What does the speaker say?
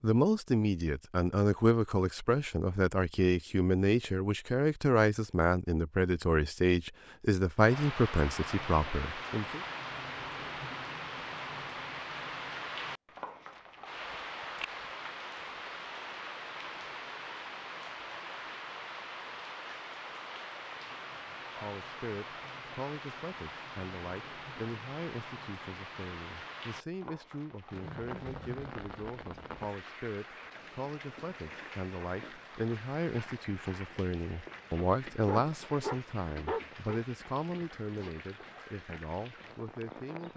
the most immediate and unequivocal expression of that archaic human nature which characterizes man in the predatory stage is the fighting propensity proper. Call it spirit, call it aesthetics, and the like, in the higher institutions of failure. The same is true of the encouragement given to the growth of, call it spirit, call it athletics, and the like, in the higher institutions of learning. Marked and lasts for some time, but it is commonly terminated, if at all, with the attainment